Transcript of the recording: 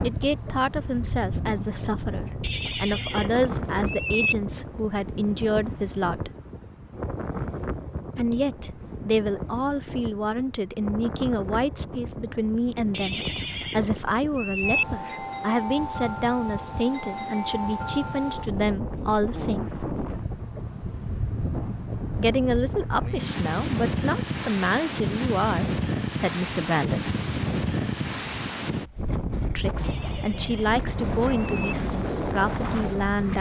It gave thought of himself as the sufferer, and of others as the agents who had endured his lot. And yet, they will all feel warranted in making a wide space between me and them, as if I were a leper. I have been set down as tainted and should be cheapened to them all the same. Getting a little uppish now, but not the manager you are, said Mr. Brandon. Tricks, and she likes to go into these things, property, land,